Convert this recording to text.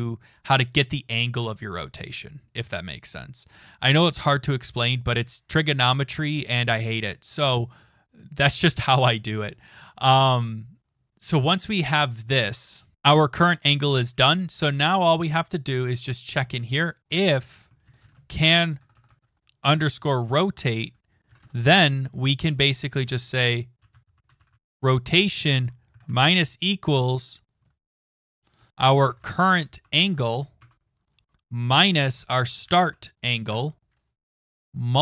how to get the angle of your rotation, if that makes sense. I know it's hard to explain, but it's trigonometry and I hate it. So that's just how I do it. So once we have this, our current angle is done. So now all we have to do is just check in here. If can_rotate, then we can basically just say rotation minus equals our current angle minus our start angle